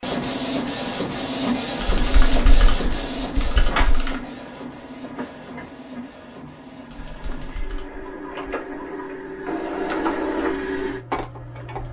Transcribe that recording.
(no speech)